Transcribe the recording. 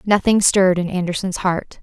Nothing stirred in Anderson's heart.